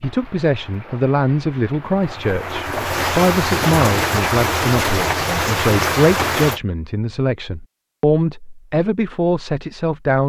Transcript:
he took possession of the lands of Little Christchurch, 5 or 6 miles from Gladstonopolis, and showed great judgment in the selection. Formed ever before set itself down